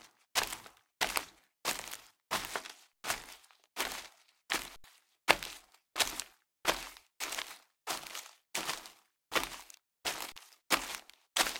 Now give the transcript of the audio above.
(no speech)